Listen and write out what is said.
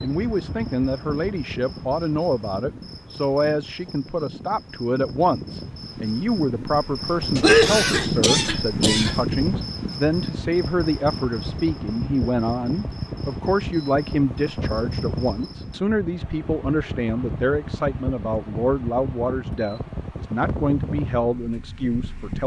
And we was thinking that her ladyship ought to know about it, so as she can put a stop to it at once. And you were the proper person to tell her, sir, said James Hutchings. Then, to save her the effort of speaking, he went on, of course you'd like him discharged at once. The sooner these people understand that their excitement about Lord Loudwater's death is not going to be held an excuse for telling